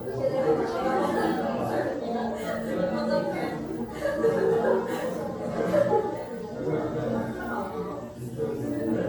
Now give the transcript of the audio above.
(no speech)